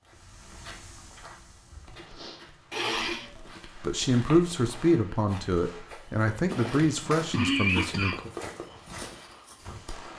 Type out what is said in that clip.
But she improves her speed upon to it, and I think the breeze freshens from this new